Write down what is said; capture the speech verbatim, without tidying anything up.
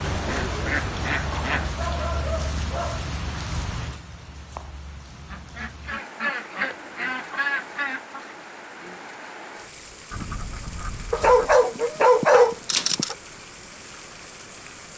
(no speech)